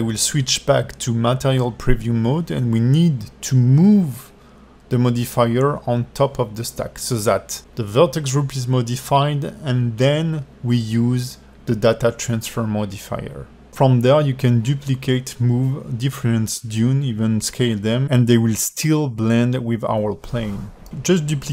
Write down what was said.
We'll switch back to material preview mode, and we need to move the modifier on top of the stack so that the vertex group is modified, and then we use the data transfer modifier. From there, you can duplicate, move different dunes, even scale them, and they will still blend with our plane. Just duplicate